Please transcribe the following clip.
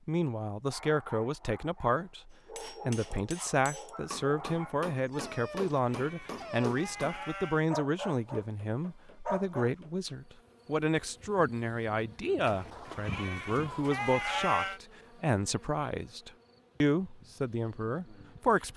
Meanwhile, the Scarecrow was taken apart, and the painted sack that served him for a head was carefully laundered and restuffed with the brains originally given him by the Great Wizard. "What an extraordinary idea!" cried the Emperor, who was both shocked and surprised. "You," said the Emperor, "for